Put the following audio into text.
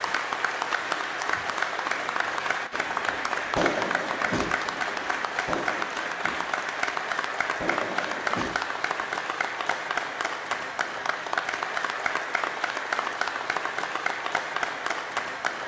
(no speech)